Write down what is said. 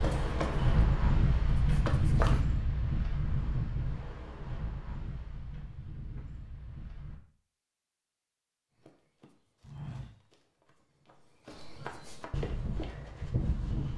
(no speech)